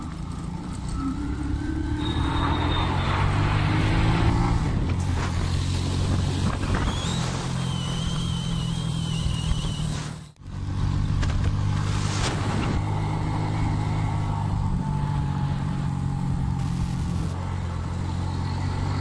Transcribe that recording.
(no speech)